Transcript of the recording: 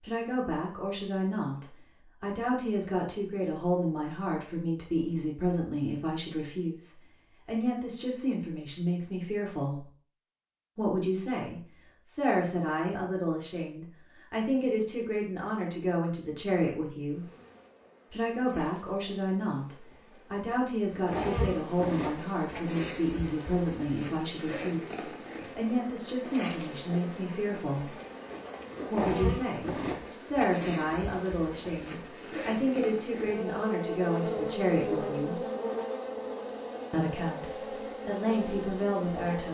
Should I go back, or should I not? I doubt he has got too great a hold in my heart for me to be easy presently if I should refuse. And yet this gipsy information makes me fearful. What would you say? Sir, said I, a little ashamed, I think it is too great an honour to go into the chariot with you. Should I go back, or should I not? I doubt he has got too great a hold in my heart for me to be easy presently if I should refuse. And yet this gipsy information makes me fearful. What would you say? Sir, said I, a little ashamed, I think it is too great an honour to go into the chariot with you. On account. At length he prevailed with Artaud.